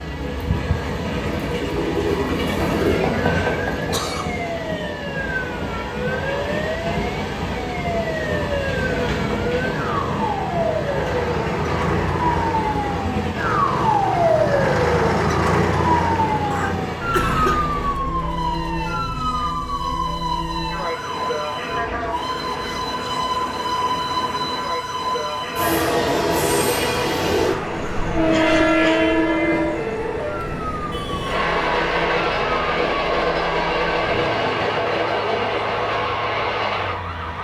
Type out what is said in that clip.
(no speech)